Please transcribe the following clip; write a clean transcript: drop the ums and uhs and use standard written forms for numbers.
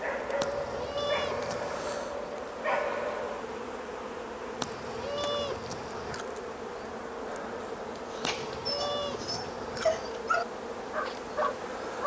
(no speech)